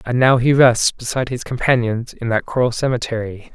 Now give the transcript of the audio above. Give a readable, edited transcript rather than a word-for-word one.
and now he rests beside his companions in that coral cemetery.